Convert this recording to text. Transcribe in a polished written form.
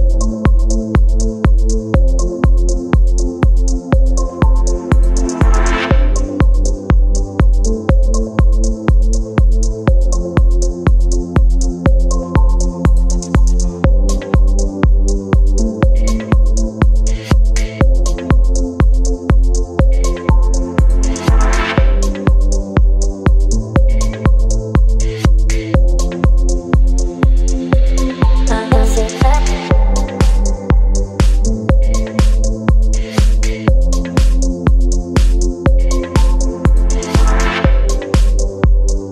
(no speech)